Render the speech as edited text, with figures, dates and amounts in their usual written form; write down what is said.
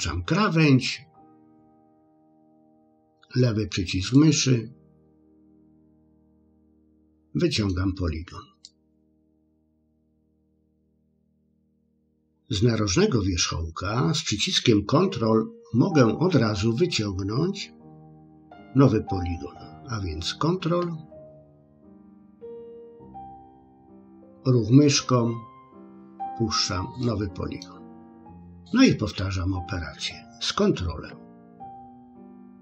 włączam krawędź, lewy przycisk myszy, wyciągam poligon. Z narożnego wierzchołka z przyciskiem Ctrl mogę od razu wyciągnąć nowy poligon, a więc Ctrl, ruch myszką, puszczam nowy poligon. No i powtarzam operację z Ctrl-em.